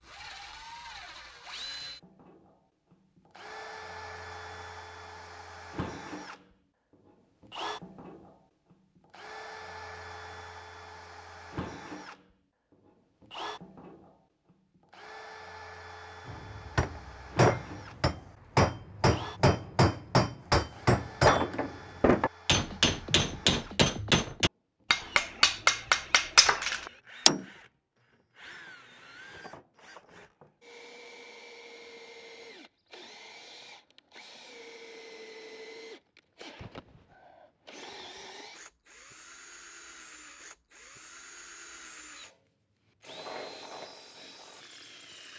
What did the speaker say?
(no speech)